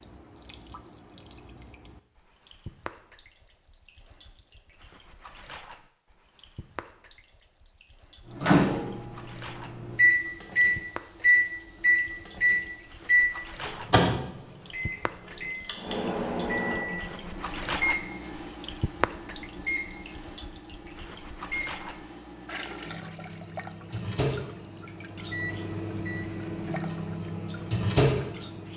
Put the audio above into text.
(no speech)